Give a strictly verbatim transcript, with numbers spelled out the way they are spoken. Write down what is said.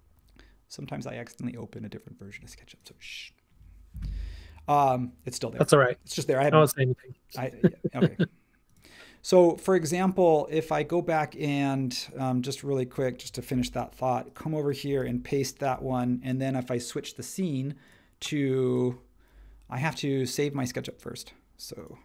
Sometimes I accidentally open a different version of SketchUp, so shh. Um, it's still there. That's all right. It's just there. I haven't say anything. I, yeah, okay. So for example, if I go back and um, just really quick, just to finish that thought, come over here and paste that one. And then if I switch the scene to, I have to save my SketchUp first. So